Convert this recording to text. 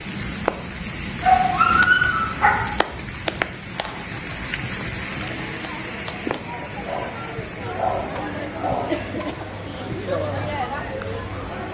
(no speech)